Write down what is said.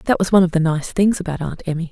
That was one of the nice things about Aunt Emmy.